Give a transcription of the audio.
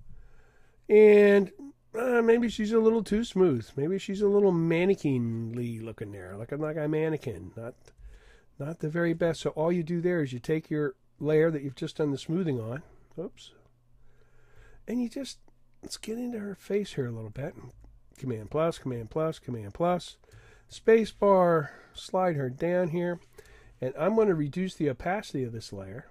And maybe she's a little too smooth. Maybe she's a little mannequin-y looking there, looking like a mannequin. Not the very best. So all you do there is you take your layer that you've just done the smoothing on. Oops. And you just, let's get into her face here a little bit. Command plus, Command plus, Command plus. Space bar, slide her down here. And I'm going to reduce the opacity of this layer.